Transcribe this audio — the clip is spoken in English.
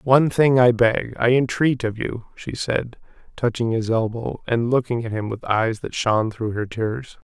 "One thing I beg, I entreat of you," she said, touching his elbow and looking at him with eyes that shone through her tears.